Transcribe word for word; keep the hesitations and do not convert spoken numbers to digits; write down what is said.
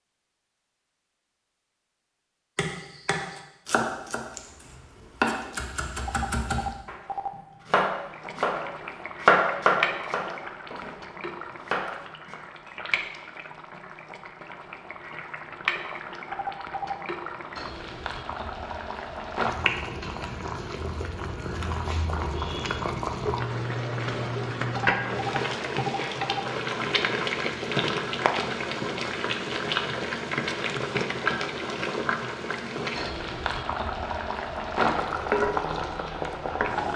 (no speech)